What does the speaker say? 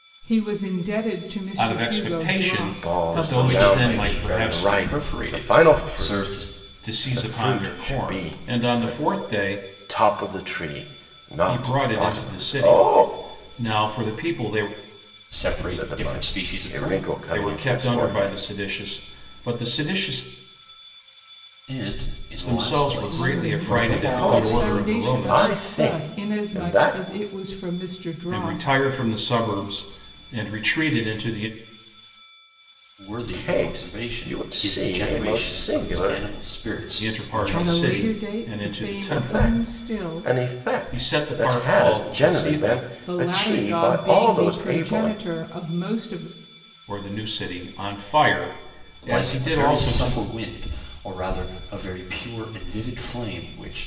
He was indebted to Mr. Out of expectation that those of them might perhaps serve to seize upon their corn. And on the fourth day, top of the tree, he brought it into the city. Now for the people, they were separated the different species of grain. They were kept under by the seditious. But the seditious themselves were greatly affrighted at the good order of the Romans, inasmuch as it was from Mr. Drum, and retired from the suburbs and retreated into the worthy observation. You would see the most singular animal spirits. He entered part of the city and into the temple. An effect he set the part has generally been achieved by all those people, or the new city, on fire, as he did also supple wind, or rather a very pure and vivid flame, which